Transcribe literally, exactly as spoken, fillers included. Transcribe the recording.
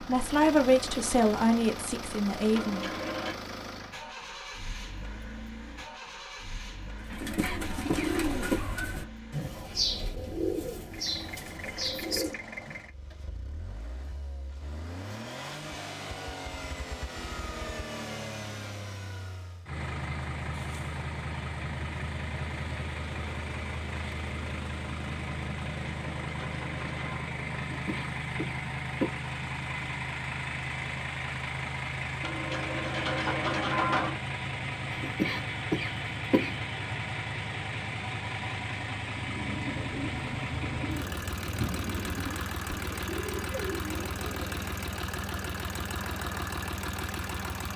Nesnova reached her cell only at six in the evening.